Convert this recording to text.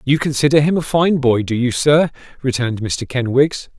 "You consider him a fine boy, do you, sir?" returned Mr. Kenwigs.